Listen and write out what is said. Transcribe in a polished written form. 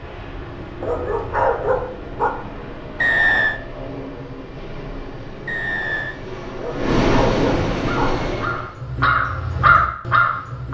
(no speech)